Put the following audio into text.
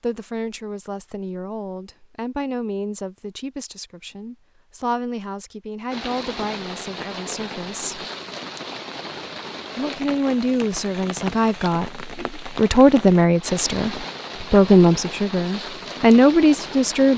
Though the furniture was less than a year old, and by no means of the cheapest description, slovenly housekeeping had dulled the brightness of every surface. "What can anyone do with servants like I've got?" retorted the married sister. "Broken lumps of sugar, and nobody's to disturb